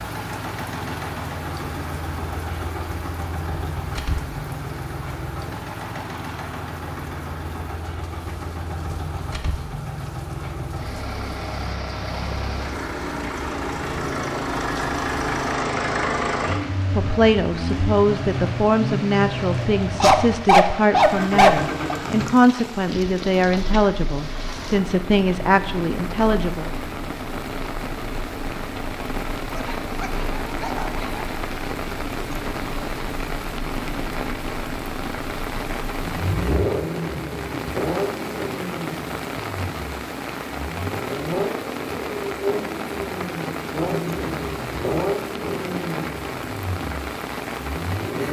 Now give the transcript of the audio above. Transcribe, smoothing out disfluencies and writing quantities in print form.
For Plato supposed that the forms of natural things subsisted apart from matter, and consequently that they are intelligible, since a thing is actually intelligible.